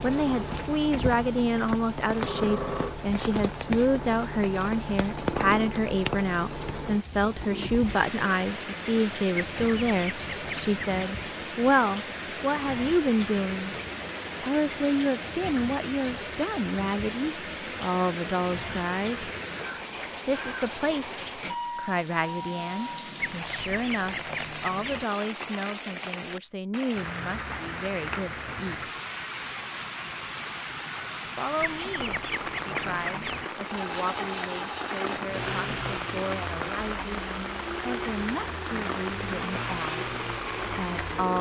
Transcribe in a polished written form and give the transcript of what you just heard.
When they had squeezed Raggedy Ann almost out of shape, and she had smoothed out her yarn hair, patted her apron out, and felt her shoe-button eyes to see if they were still there, she said, "Well, what have you been doing?" "Tell us where you have been and what you have done, Raggedy," all the dolls cried. "This is the place," cried Raggedy Ann. And sure enough, all the dollies smelled something which they knew must be very good to eat. "Follow me," he cried, as his wobbly legs carried her across the floor at a lively rate, as there must be a way to get inside. And all